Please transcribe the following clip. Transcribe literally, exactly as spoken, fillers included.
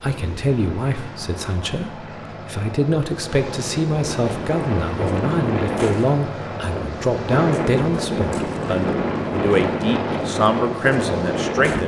"I can tell you, wife," said Sancho, "if I did not expect to see myself governor of an island before long, I would drop down dead on the spot." Into a deep, somber crimson that strengthened